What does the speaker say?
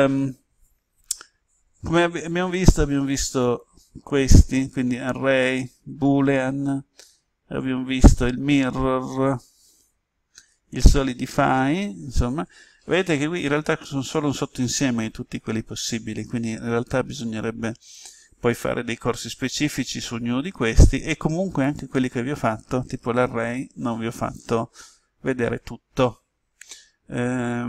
come abbiamo visto questi, quindi array, boolean, abbiamo visto il mirror, il solidify, insomma. Vedete che qui in realtà sono solo un sottoinsieme di tutti quelli possibili, quindi in realtà bisognerebbe poi fare dei corsi specifici su ognuno di questi, e comunque anche quelli che vi ho fatto, tipo l'array, non vi ho fatto vedere tutto.